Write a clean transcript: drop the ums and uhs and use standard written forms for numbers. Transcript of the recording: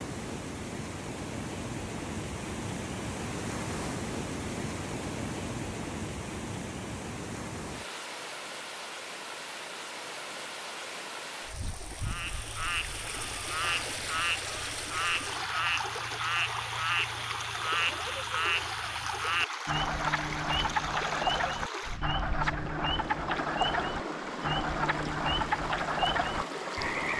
(no speech)